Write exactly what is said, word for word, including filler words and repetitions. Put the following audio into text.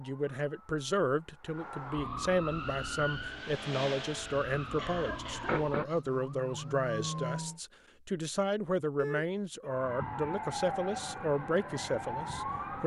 You would have it preserved till it could be examined by some ethnologist or anthropologist, one or other of those dryasdusts, to decide whether remains are dolichocephalus or brachycephalus,